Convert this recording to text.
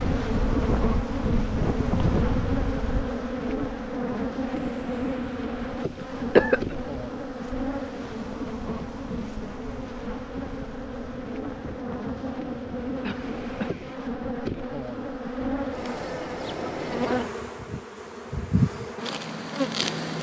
(no speech)